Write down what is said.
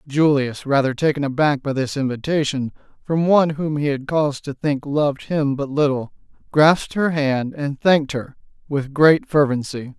Julius, rather taken aback by this invitation, from one whom he had cause to think loved him but little, grasped her hand and thanked her with great fervency.